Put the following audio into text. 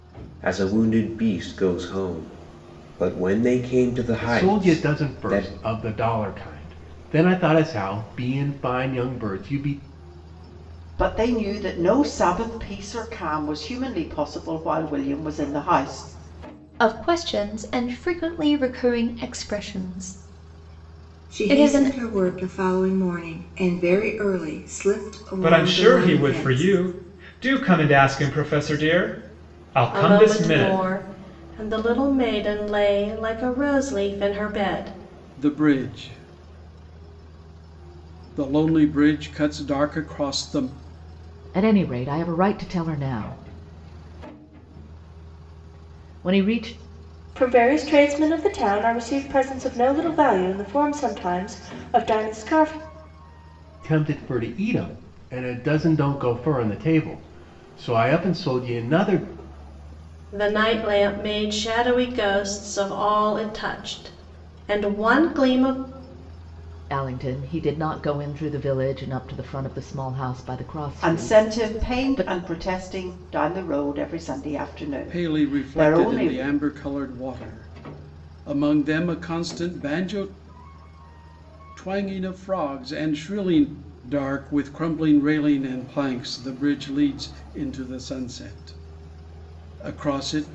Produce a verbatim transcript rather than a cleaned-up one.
as a wounded beast goes home. But when they came to the heights... Sold you a dozen first that... of the dollar kind. Then I thought as how, being fine young birds, you'd be... But they knew that no Sabbath peace or calm was humanly possible while William was in the house. Of questions and frequently recurring expressions. She it hastened her work the following morning, and very early slipped along. But I'm sure he would fence. For you. Do come and ask him, Professor dear. I'll come this minute. More, and the little maiden lay like a rose leaf in her bed. The bridge. The lonely bridge cuts dark across them. At any rate, I have a right to tell her now. When he reached... From various tradesmen of the town, I received presents of no little value in the form sometimes of diamond scarf. Tempted for to eat 'em, and a dozen don't go fur on the table. So I up and sold ye another... The night lamp made shadowy ghosts of all it touched, and one gleam of... Allington, he did not go in through the village and up to the front of the small house by the cross. And sent him pained and protesting down the road every Sunday afternoon. Palely reflected only... in the amber-colored water. Among them a constant banjo twanging of frogs and shrilling. Dark with crumbling railing and planks, the bridge leads into the sunset. Across it